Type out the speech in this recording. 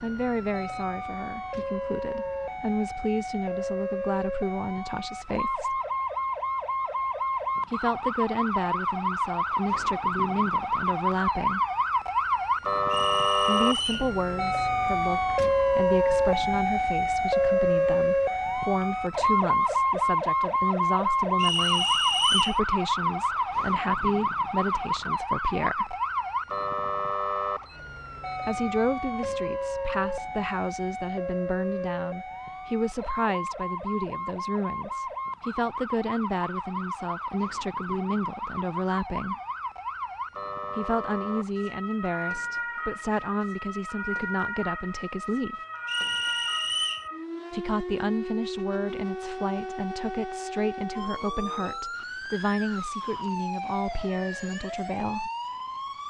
I'm very, very sorry for her, he concluded, and was pleased to notice a look of glad approval on Natasha's face. He felt the good and bad within himself inextricably mingled and overlapping. In these simple words, her look, and the expression on her face which accompanied them, formed for 2 months the subject of inexhaustible memories, interpretations, and happy meditations for Pierre. As he drove through the streets, past the houses that had been burned down, he was surprised by the beauty of those ruins. He felt the good and bad within himself inextricably mingled and overlapping. He felt uneasy and embarrassed, but sat on because he simply could not get up and take his leave. She caught the unfinished word in its flight and took it straight into her open heart, divining the secret meaning of all Pierre's mental travail.